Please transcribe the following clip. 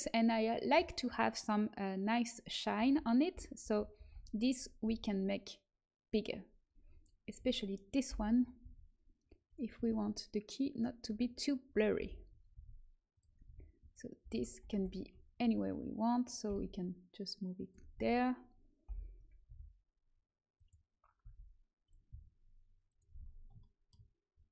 and I like to have some nice shine on it, so this we can make bigger, especially this one, if we want the key not to be too blurry. So this can be anywhere we want, so we can just move it there.